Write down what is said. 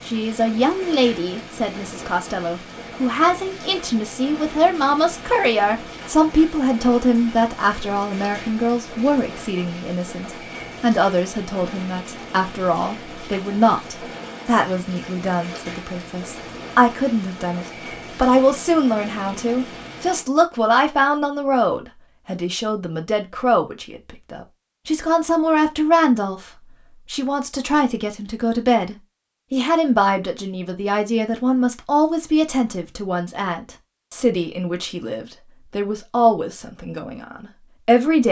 "She is a young lady," said Mrs. Costello, "who has an intimacy with her mamma's courier." Some people had told him that after all American girls were exceedingly innocent, and others had told him that after all they were not. "That was neatly done," said the Princess. "I couldn't have done it, but I will soon learn how to. Just look what I found on the road!" and he showed them a dead crow which he had picked up. "She's gone somewhere after Randolph. She wants to try to get him to go to bed." He had imbibed at Geneva the idea that one must always be attentive to one's aunt. In the city in which he lived there was always something going on. Every day